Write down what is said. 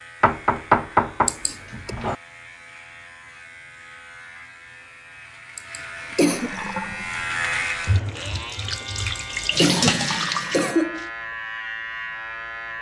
(no speech)